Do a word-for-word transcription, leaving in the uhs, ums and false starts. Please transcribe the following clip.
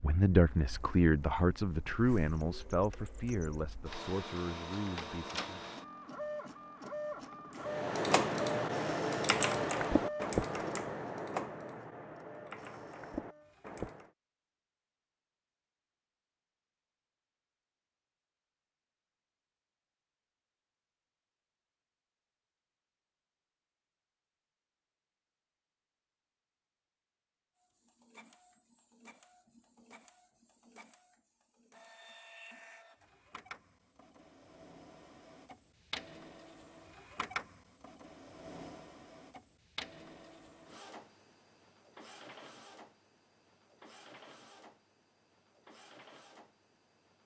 When the darkness cleared, the hearts of the true animals fell for fear lest the sorcerer's ruse be successful.